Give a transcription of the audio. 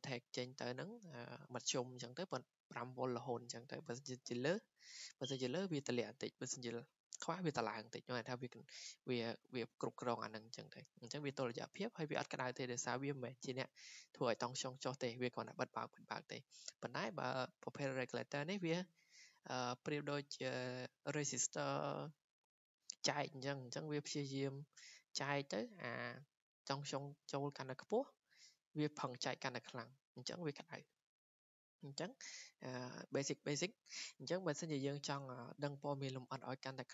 voltage trên tới nắng mặt chung chẳng tới 5V là hồn chẳng tới bây giờ lớn vì tài liệu tịch bây giờ khóa vì tài lạng tịch nhưng mà theo việc cục rong anh chẳng thấy chẳng vì tôi là giả phép hay vì ăn cái này thì để sao viêm mệt chi nè tuổi tông trong cho tệ việc còn là bật bạc tệ bản nãy bà prepare regulator này vì pre đôi resistor chạy chẳng việc chia diêm chạy tới trong châu căn là cấp việc phần chạy căn là khẳng chẳng việc cái này chẳng basic chẳng bây giờ dân trong đăng po mi lùm ăn ở căn là